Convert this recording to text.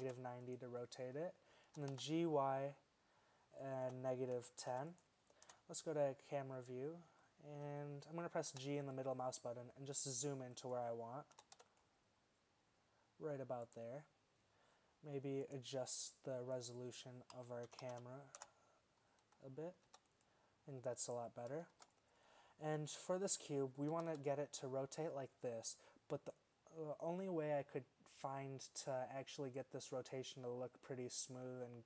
-90 to rotate it. And then GY -10. Let's go to camera view, and I'm going to press G in the middle mouse button and just zoom in to where I want. Right about there. Maybe adjust the resolution of our camera a bit. I think that's a lot better. And for this cube, we want to get it to rotate like this, but the only way I could find to actually get this rotation to look pretty smooth and